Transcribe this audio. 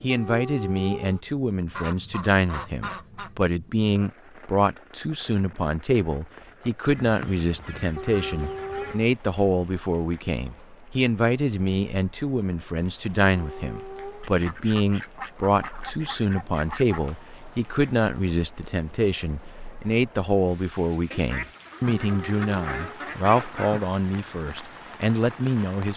He invited me and 2 women friends to dine with him, but it being brought too soon upon table, he could not resist the temptation, and ate the whole before we came. He invited me and 2 women friends to dine with him, but it being brought too soon upon table, he could not resist the temptation, and ate the whole before we came. The meeting drew nigh. Ralph called on me first, and let me know his